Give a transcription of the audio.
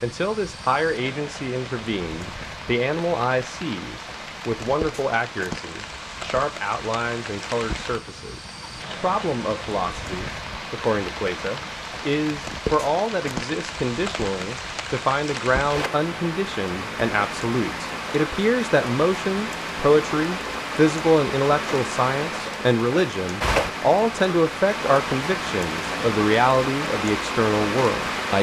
Until this higher agency intervened, the animal eye sees, with wonderful accuracy, sharp outlines and colored surfaces. The problem of philosophy, according to Plato, is for all that exists conditionally to find a ground unconditioned and absolute. It appears that motion, poetry, physical and intellectual science, and religion all tend to affect our convictions of the reality of the external world.